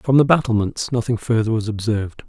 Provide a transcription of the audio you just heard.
From the battlements nothing further was observed.